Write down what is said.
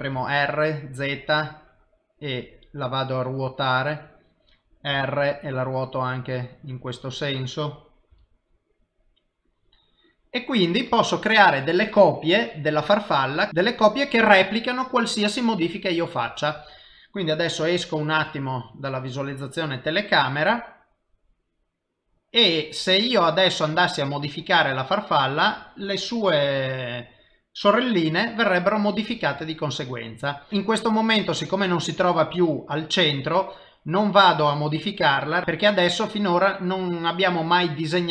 premo R, Z e la vado a ruotare, R e la ruoto anche in questo senso. E quindi posso creare delle copie della farfalla, delle copie che replicano qualsiasi modifica io faccia. Quindi adesso esco un attimo dalla visualizzazione telecamera e se io adesso andassi a modificare la farfalla, le sue sorelline verrebbero modificate di conseguenza. In questo momento, siccome non si trova più al centro, non vado a modificarla perché adesso finora non abbiamo mai disegnato